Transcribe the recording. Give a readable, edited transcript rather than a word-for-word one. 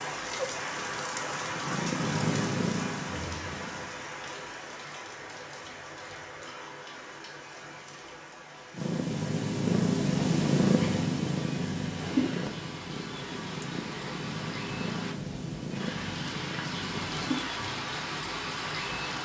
(no speech)